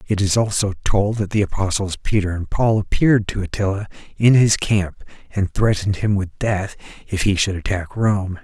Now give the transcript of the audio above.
It is also told that the apostles Peter and Paul appeared to Attila in his camp and threatened him with death if he should attack Rome.